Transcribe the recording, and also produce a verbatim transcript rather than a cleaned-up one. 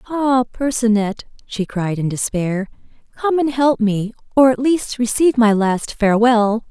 "Ah, Percinet," she cried in despair, "come and help me, or at least receive my last farewell."